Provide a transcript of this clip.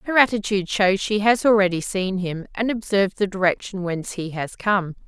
Her attitude shows she has already seen him and observed the direction whence he has come.